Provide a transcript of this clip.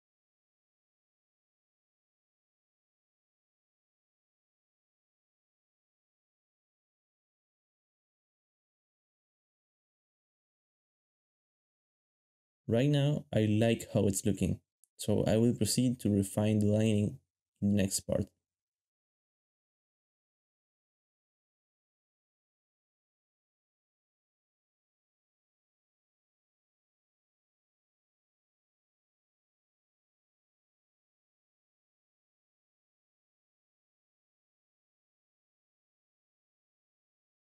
Right now, I like how it's looking, so I will proceed to refine the lining in the next part.